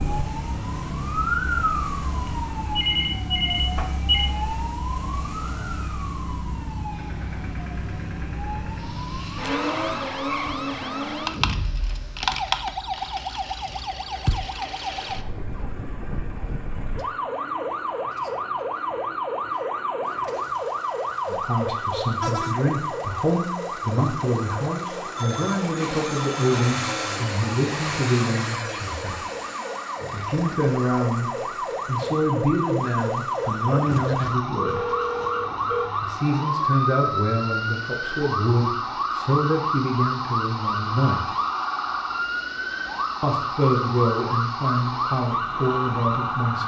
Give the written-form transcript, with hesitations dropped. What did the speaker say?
Article something to drink, the hole, the mouthful of the house, or gradually top of the building in relation to the event chapter. The king turned around and saw a bearded man come running out as it were. The seasons turned out well and the crops were good, so that he began to earn money night. Past first row and find out all about it myself.